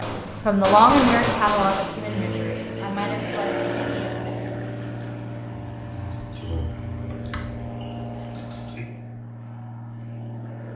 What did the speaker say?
From the long and weird catalog of human misery, I might have selected any of them.